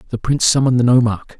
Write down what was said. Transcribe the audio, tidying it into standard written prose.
The prince summoned the nomarch.